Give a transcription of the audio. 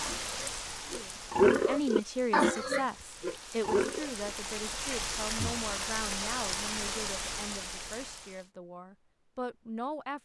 With any material success. It was true that the British troops held no more ground now than they did at the end of the first year of the war, but no effort